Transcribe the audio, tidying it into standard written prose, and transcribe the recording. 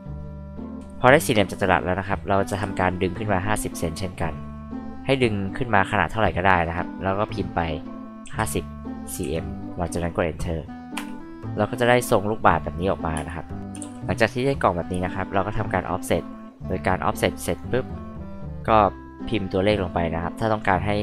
พอได้สี่เหลี่ยมจัตุรัสแล้วนะครับเราจะทำการดึงขึ้นมา50เซนเช่นกันให้ดึงขึ้นมาขนาดเท่าไหร่ก็ได้นะครับแล้วก็พิมพ์ไป50 cm หลังจากนั้นกด enter เราก็จะได้ทรงลูกบาศก์แบบนี้ออกมานะครับหลังจากที่ได้กล่องแบบนี้นะครับเราก็ทำการ offset โดยการ offset เสร็จปุ๊บก็พิมพ์ตัวเลขลงไปนะครับถ้าต้องการให้